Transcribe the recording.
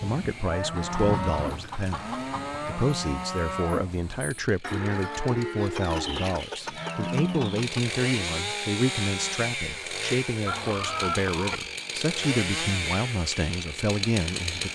The market price was $12 a pound. The proceeds, therefore, of the entire trip were nearly $24,000. In April of 1831, they recommenced trapping, shaping their course for Bear River. Such either became wild mustangs or fell again into the